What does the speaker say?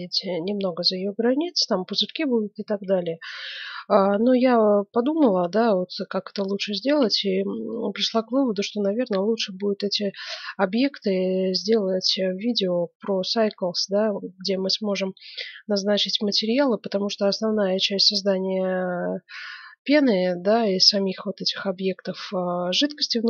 немного за ее границ, там пузырьки будут и так далее. Но я подумала, да, вот как это лучше сделать, и пришла к выводу, что, наверное, лучше будет эти объекты сделать видео про Cycles, да, где мы сможем назначить материалы, потому что основная часть создания пены, да, и самих вот этих объектов жидкости